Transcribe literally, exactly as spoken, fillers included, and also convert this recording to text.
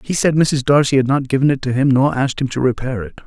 He said Missus Darcy had not given it to him nor asked him to repair it.